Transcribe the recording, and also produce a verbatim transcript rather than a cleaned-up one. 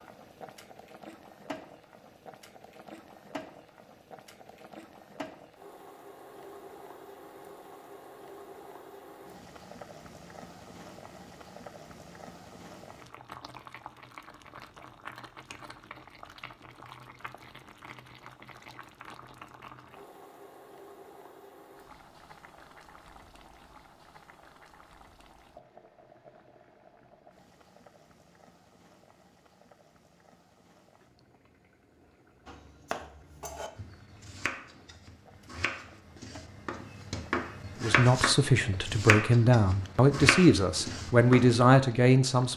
Was not sufficient to break him down. How it deceives us when we desire to gain some